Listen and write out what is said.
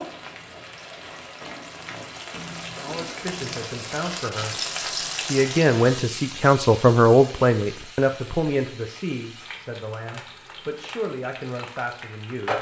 All excuses had been found for her. She again went to seek counsel from her old playmate. "Enough to pull me into the sea," said the lamb, "but surely I can run faster than you."